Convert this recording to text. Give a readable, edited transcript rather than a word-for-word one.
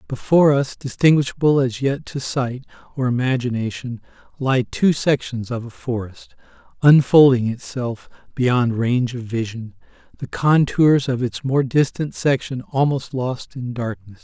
Before us, distinguishable as yet to sight or imagination, lie two sections of a forest, unfolding itself beyond range of vision, the contours of its more distant section almost lost in darkness.